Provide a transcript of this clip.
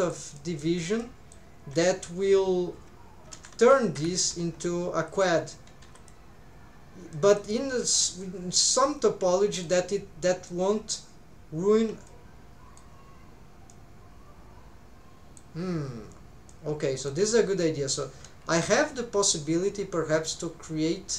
of division that will turn this into a quad, but in some topology that won't ruin. Okay, so this is a good idea. So I have the possibility perhaps to create